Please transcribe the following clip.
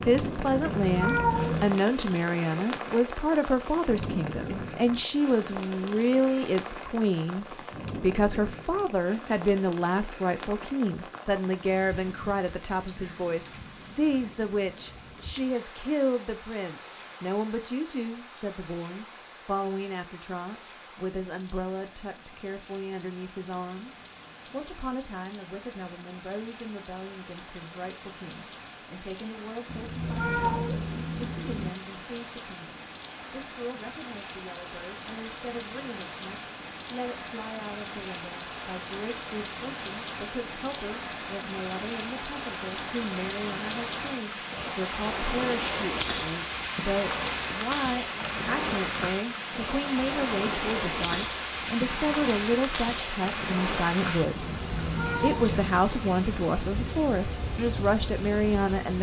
This pleasant land, unknown to Marianna, was part of her father's kingdom, and she was really its queen because her father had been the last rightful king. Suddenly Garabin cried at the top of his voice, "Seize the witch! She has killed the prince!" "No one but you two," said the boy, following after Trot, with his umbrella tucked carefully underneath his arm. Once upon a time a wicked nobleman rose in rebellion against his rightful king, and taking the world's safest hunting dog, took the kingdom and seized the kingdom. This girl recognized the yellow bird, and instead of wringing its neck, let it fly out of the window. By great good fortune, the cook's helper was no other than the peasant girl whom Marianna had slain. "They're called parachutes, Ruth, but why, I can't say." The queen made her way toward this light, and discovered a little thatched hut in a silent wood. It was the house of one of the dwarfs of the forest. Just rushed at Marianna and